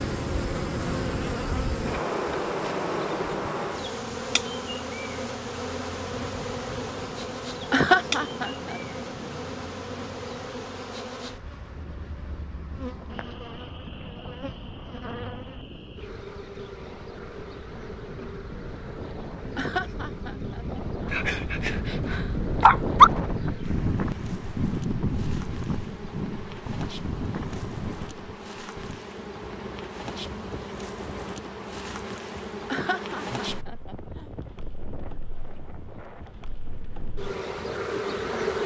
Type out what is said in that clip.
(no speech)